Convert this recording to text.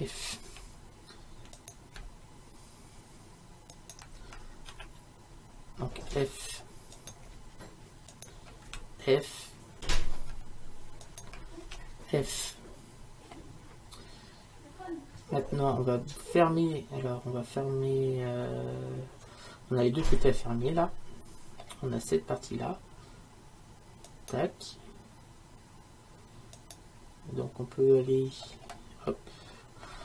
if maintenant on va fermer, alors on va fermer, on a les deux côtés à fermer là, on a cette partie là, tac, donc on peut aller, hop,